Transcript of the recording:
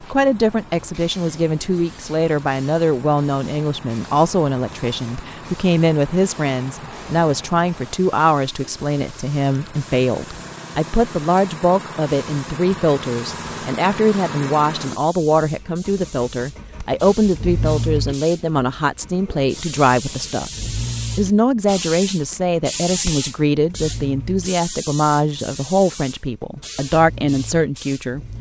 Quite a different exhibition was given 2 weeks later by another well-known Englishman, also an electrician, who came in with his friends, and I was trying for 2 hours to explain it to him and failed. I put the large bulk of it in 3 filters, and after it had been washed and all the water had come through the filter, I opened the 3 filters and laid them on a hot steam plate to dry with the stuff. It is no exaggeration to say that Edison was greeted with the enthusiastic homage of the whole French people, a dark and uncertain future,